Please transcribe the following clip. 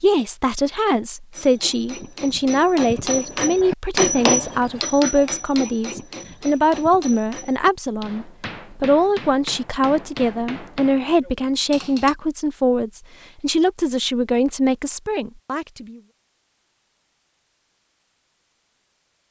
"Yes, that it has," said she, and she now related many pretty things out of Holberg's comedies, and about Waldemar and Absalom. But all at once she cowered together, and her head began shaking backwards and forwards, and she looked as if she were going to make a spring.